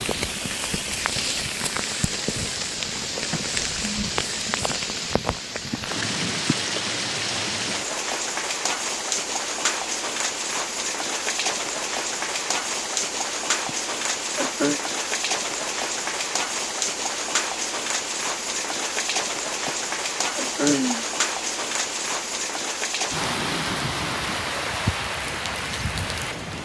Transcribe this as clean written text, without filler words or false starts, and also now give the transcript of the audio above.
(no speech)